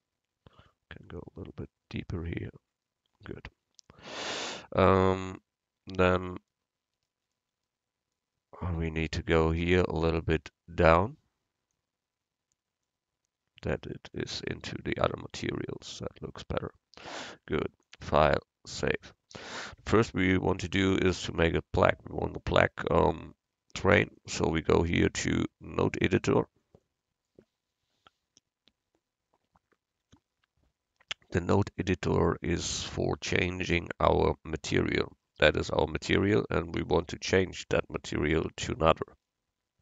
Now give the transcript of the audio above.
Can go a little bit deeper here. Good. Then we need to go here a little bit down, that it is into the other materials. That looks better. Good. File, save. First we want to do is to make a black. We want the black terrain. So we go here to node editor. The node editor is for changing our material. That is our material, and we want to change that material to another.